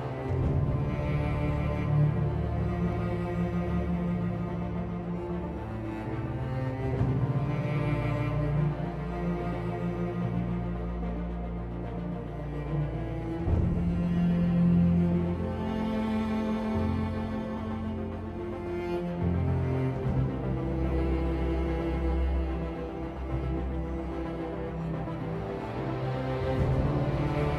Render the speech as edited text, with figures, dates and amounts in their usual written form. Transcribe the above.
(no speech)